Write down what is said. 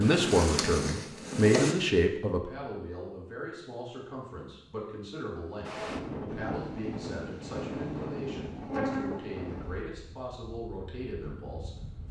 In this form of turbine, made in the shape of a paddle wheel of very small circumference but considerable length, the paddles being set at such an inclination as to obtain the greatest possible rotative impulse